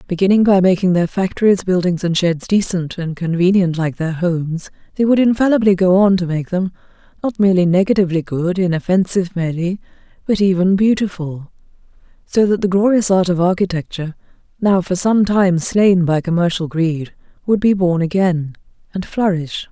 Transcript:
Beginning by making their factories, buildings and sheds decent and convenient like their homes, they would infallibly go on to make them not merely negatively good, inoffensive merely, but even beautiful. So that the glorious art of architecture, now for some time slain by commercial greed, would be born again and flourish.